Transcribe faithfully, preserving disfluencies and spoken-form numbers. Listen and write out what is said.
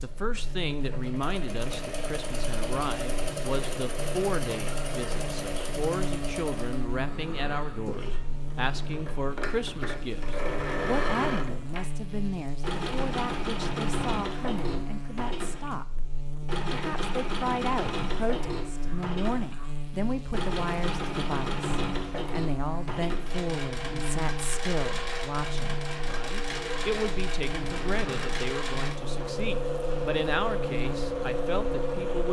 The first thing that reminded us that Christmas had arrived was the four-day visits of scores of children rapping at our doors, asking for Christmas gifts. What agony must have been theirs before that which they saw coming and could not stop? Perhaps they cried out in protest in the morning. Then we put the wires to the box, and they all bent forward and sat still, watching. It would be taken for granted that they were going to succeed. But in our case, I felt that people would